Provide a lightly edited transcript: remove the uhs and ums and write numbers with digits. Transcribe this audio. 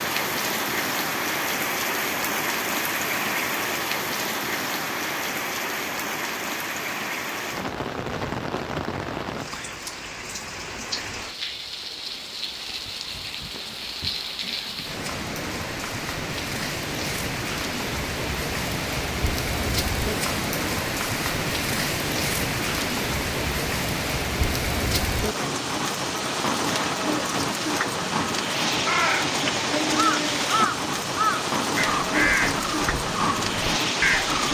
(no speech)